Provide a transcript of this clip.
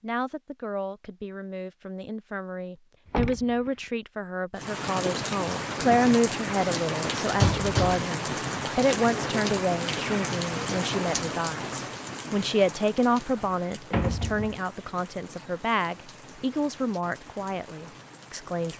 Now that the girl could be removed from the infirmary, there was no retreat for her but her father's home. Clara moved her head a little so as to regard him, but at once turned away, shrinking, when she met his eyes. When she had taken off her bonnet and was turning out the contents of her bag, Eagles remarked quietly: "Exclaimed